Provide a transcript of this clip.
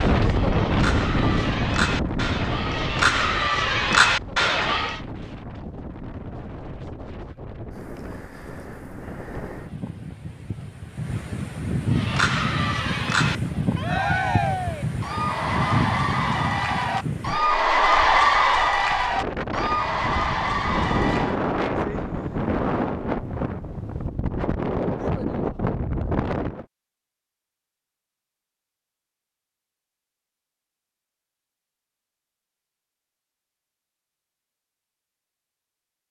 (no speech)